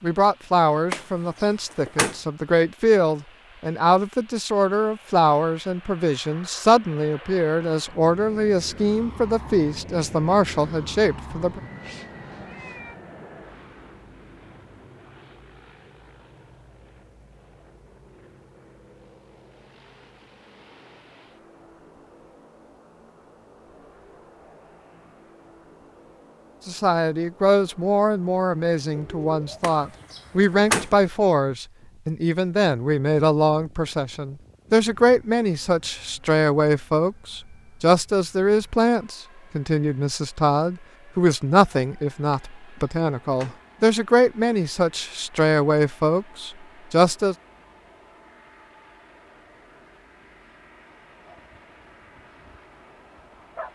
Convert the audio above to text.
We brought flowers from the fenced thickets of the great field, and out of the disorder of flowers and provisions suddenly appeared as orderly a scheme for the feast as the marshal had shaped for the... Society grows more and more amazing to one's thought. We ranked by fours, and even then we made a long procession. There's a great many such stray-away folks, just as there is plants, continued Mrs. Todd, who is nothing if not botanical. There's a great many such stray-away folks, just as...